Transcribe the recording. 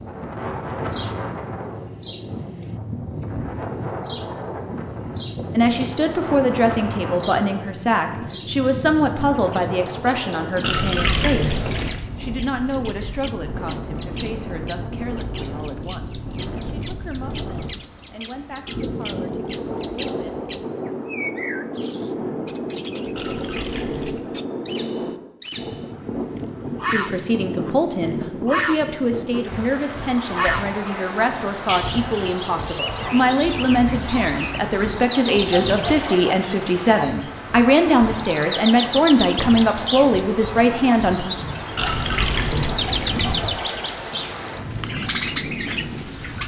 And as she stood before the dressing table buttoning her sack, she was somewhat puzzled by the expression on her companion's face. She did not know what a struggle it cost him to face her thus carelessly all at once. She took her muffin and went back to the parlor to get some schoolmen. The proceedings of Polton worked me up to a state of nervous tension that rendered either rest or thought equally impossible. My late lamented parents, at the respective ages of 50 and 57. I ran down the stairs and met Thorndyke coming up slowly with his right hand on...